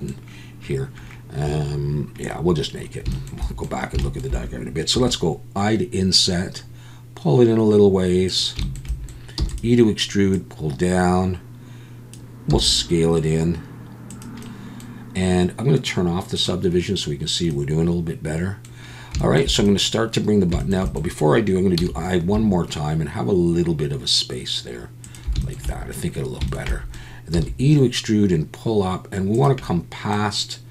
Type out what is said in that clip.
here. Yeah, we'll just make it. We'll go back and look at the diagram in a bit. So let's go I to inset, pull it in a little ways, E to extrude, pull down. We'll scale it in. And I'm going to turn off the subdivision so we can see we're doing a little bit better. All right, so I'm going to start to bring the button out, but before I do, I'm going to do I one more time and have a little bit of a space there, like that. I think it'll look better. And then E to extrude and pull up, and we want to come past